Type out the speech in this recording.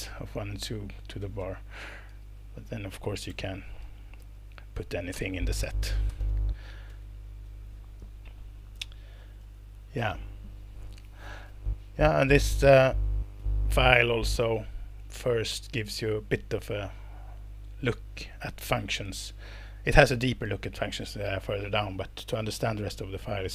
of 1 and 2 to the bar. But then of course you can put anything in the set. Yeah, and this file also first gives you a bit of a look at functions. It has a deeper look at functions further down, but to understand the rest of the file